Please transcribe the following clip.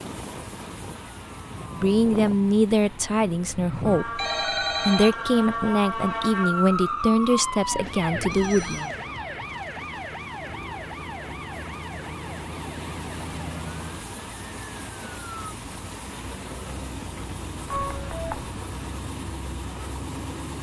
bringing them neither tidings nor hope. And there came at length an evening when they turned their steps again to the woodland.